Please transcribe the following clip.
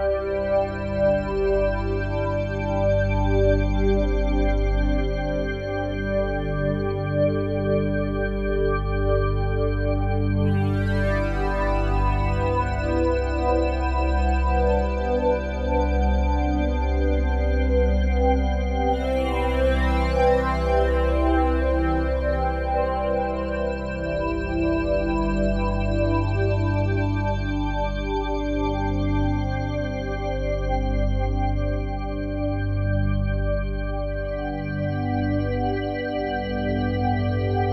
(no speech)